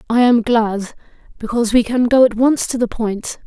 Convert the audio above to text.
I am glad, because we can go at once to the point.